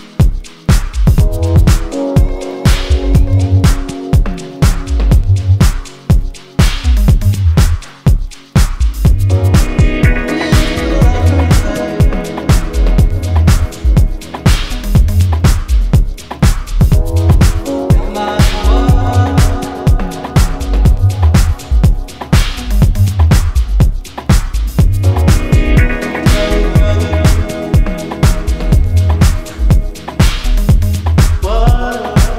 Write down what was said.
(no speech)